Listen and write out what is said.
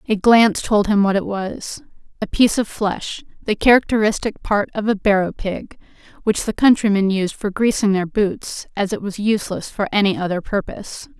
A glance told him what it was. A piece of flesh, the characteristic part of a barrow pig, which the countrymen used for greasing their boots, as it was useless for any other purpose.